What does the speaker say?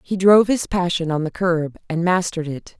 He drove his passion on the curb and mastered it.